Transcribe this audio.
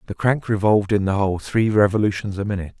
The crank revolved in the hole 3 revolutions a minute.